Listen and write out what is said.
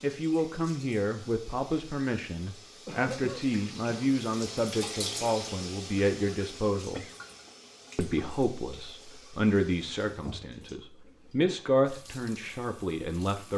If you will come here, with Papa's permission, after tea, my views on the subject of Falkland will be at your disposal. It would be hopeless, under these circumstances. Miss Garth turned sharply and left the